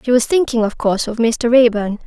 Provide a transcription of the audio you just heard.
She was thinking, of course, of Mr. Raeburn,